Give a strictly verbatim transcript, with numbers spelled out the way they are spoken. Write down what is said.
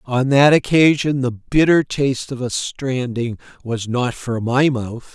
On that occasion, the bitter taste of a stranding was not for my mouth.